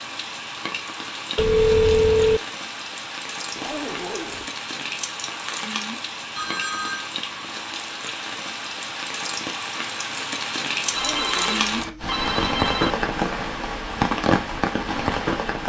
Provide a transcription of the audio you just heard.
(no speech)